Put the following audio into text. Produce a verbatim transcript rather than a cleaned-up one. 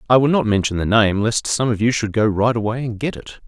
I will not mention the name lest some of you should go right away and get it.